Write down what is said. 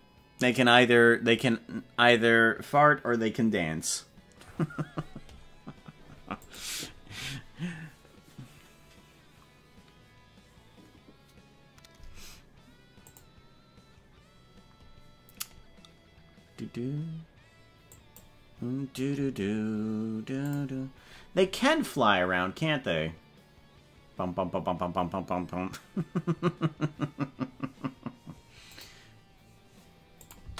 They can either fart or they can dance. They can fly around, can't they? Bum bum bum bum bum bum bum bum bum.